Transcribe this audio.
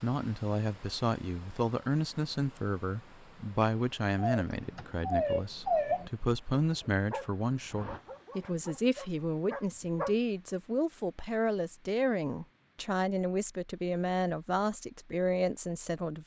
"Not until I have besought you, with all the earnestness and fervour by which I am animated," cried Nicholas, "to postpone this marriage for one short." It was as if he were witnessing deeds of wilful perilous daring. He tried in a whisper to be a man of vast experience and settled